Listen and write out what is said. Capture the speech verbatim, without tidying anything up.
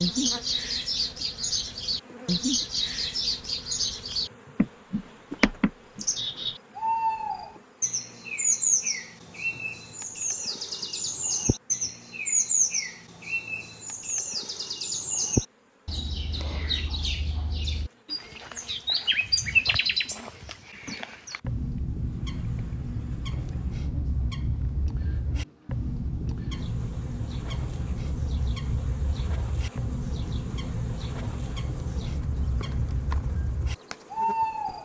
(no speech)